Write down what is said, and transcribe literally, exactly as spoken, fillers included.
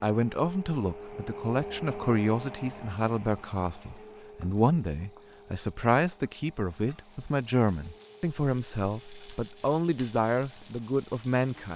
I went often to look at the collection of curiosities in Heidelberg Castle, and one day I surprised the keeper of it with my German. Nothing for himself, but only desires the good of mankind.